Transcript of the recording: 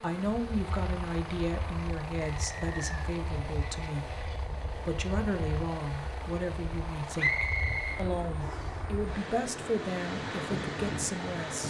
I know you've got an idea in your heads that isn't favorable to me, but you're utterly wrong, whatever you may think. Alone. It would be best for them if we could get some rest.